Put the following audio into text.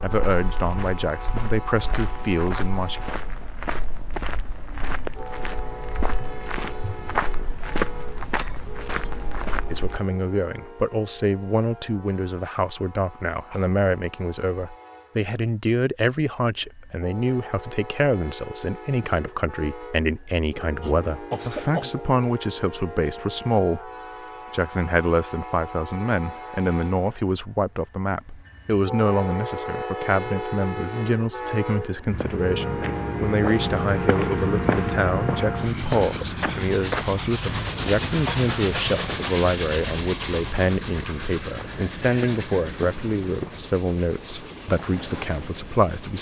Ever urged on by Jackson, they pressed through fields and marshy were coming or going, but all save one or two windows of the house were dark now, and the merrymaking was over. They had endured every hardship, and they knew how to take care of themselves in any kind of country and in any kind of weather. The facts upon which his hopes were based were small. Jackson had less than 5,000 men, and in the north he was wiped off the map. It was no longer necessary for cabinet members and generals to take him into consideration. When they reached a high hill overlooking the town, Jackson paused, and the others paused with him. Jackson turned to a shelf of the library on which lay pen, ink, and paper, and standing before it rapidly wrote several notes that reached the camp for supplies to be